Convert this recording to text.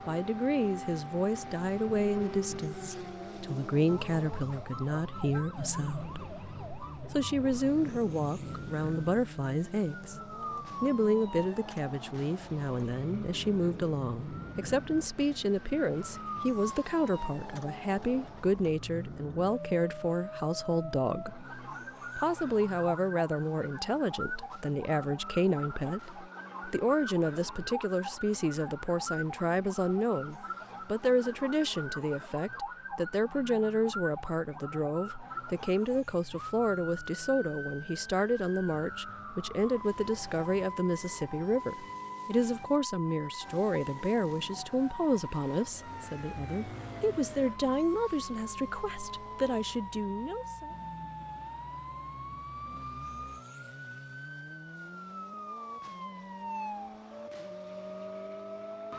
By degrees his voice died away in the distance, till the green Caterpillar could not hear a sound. So she resumed her walk round the Butterfly's eggs, nibbling a bit of the cabbage leaf now and then as she moved along. Except in speech and appearance, he was the counterpart of a happy, good-natured, and well-cared-for household dog. Possibly, however, rather more intelligent than the average canine pet. The origin of this particular species of the porcine tribe is unknown, but there is a tradition to the effect that their progenitors were a part of the drove that came to the coast of Florida with De Soto when he started on the march which ended with the discovery of the Mississippi River. "It is, of course, a mere story the bear wishes to impose upon us," said the other. "It was their dying mother's last request that I should do no such."